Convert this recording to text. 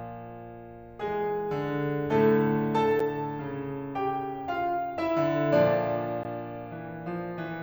(no speech)